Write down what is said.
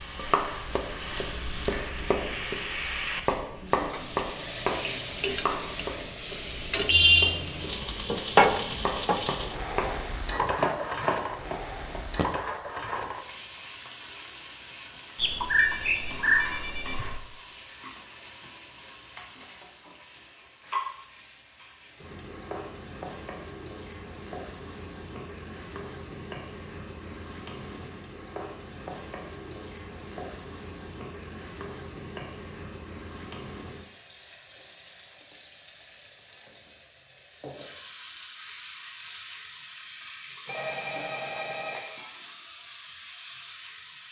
(no speech)